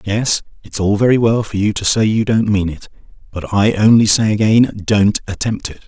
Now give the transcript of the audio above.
Yes, it's all very well for you to say you don't mean it, but I only say again, don't attempt it.